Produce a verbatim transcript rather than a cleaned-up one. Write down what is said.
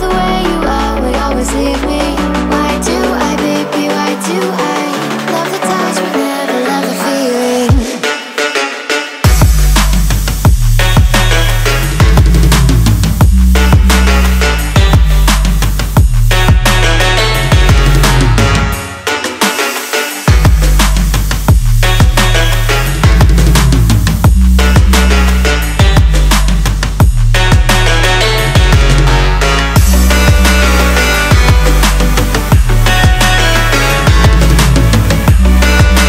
the way you are would always leave me. Why do I, baby, why do I love the touch but never love the feeling?